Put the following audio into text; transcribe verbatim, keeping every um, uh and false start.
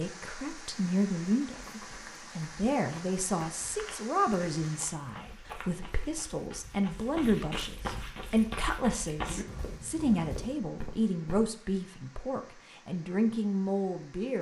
They crept near the window, and there they saw six robbers inside, with pistols and blunderbushes and cutlasses, sitting at a table eating roast beef and pork and drinking mulled beer.